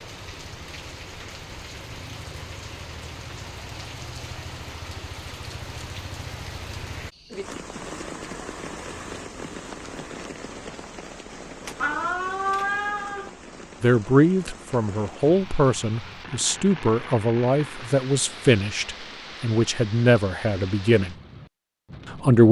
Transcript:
There breathed from her whole person the stupor of a life that was finished, and which had never had a beginning. Under